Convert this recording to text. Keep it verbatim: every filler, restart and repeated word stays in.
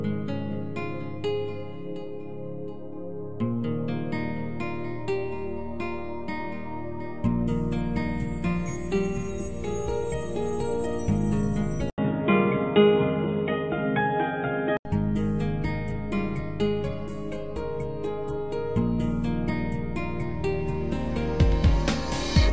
(no speech)